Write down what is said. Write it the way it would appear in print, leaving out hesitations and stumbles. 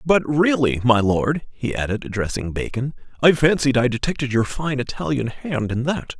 But really, my lord," he added, addressing Bacon, "I fancied I detected your fine Italian hand in that."